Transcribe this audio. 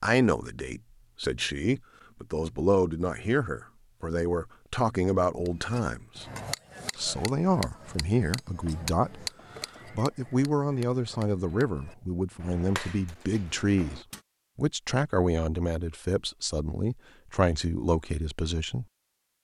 "I know the date," said she, but those below did not hear her, for they were talking about old times. "So they are from here," agreed Dot. "But if we were on the other side of the river, we would find them to be big trees." "Which track are we on?" demanded Phipps suddenly, trying to locate his position.